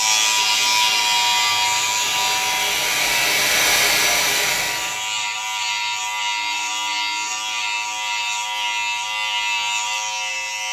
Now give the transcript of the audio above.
(no speech)